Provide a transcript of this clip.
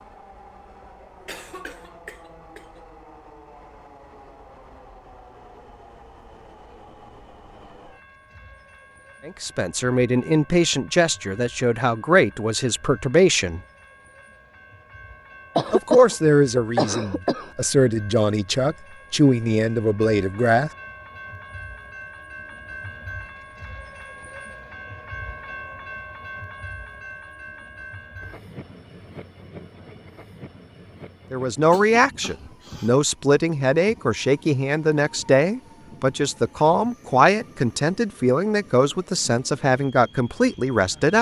Spencer made an impatient gesture that showed how great was his perturbation. Of course there is a reason, asserted Johnny Chuck, chewing the end of a blade of grass. There was no reaction, no splitting headache or shaky hand the next day, but just the calm, quiet, contented feeling that goes with the sense of having got completely rested out.